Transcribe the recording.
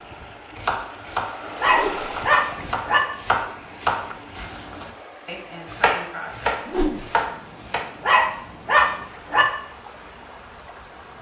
And cutting process.